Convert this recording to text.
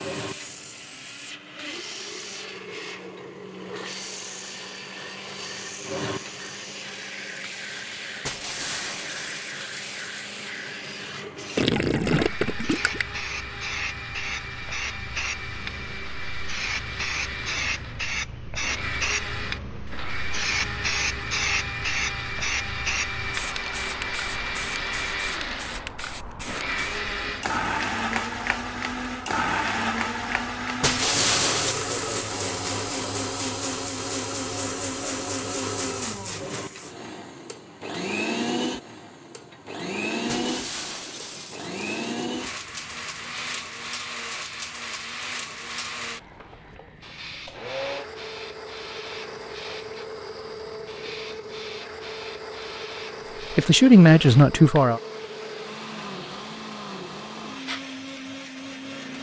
If the shooting match is not too far out,